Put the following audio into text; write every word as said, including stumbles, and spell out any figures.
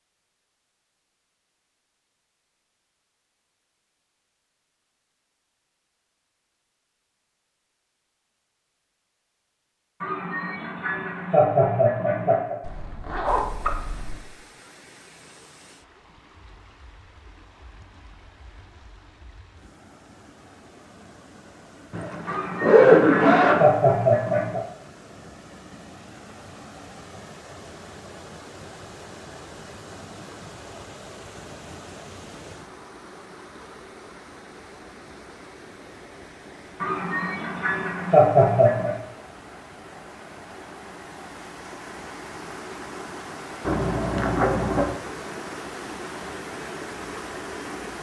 (no speech)